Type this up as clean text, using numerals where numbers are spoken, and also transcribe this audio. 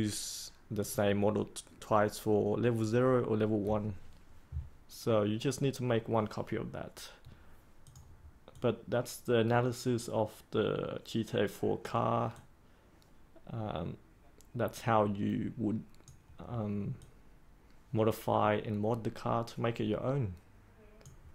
use the same model twice for level 0 or level 1. So you just need to make one copy of that. But that's the analysis of the GTA 4 car. That's how you would modify and mod the car to make it your own.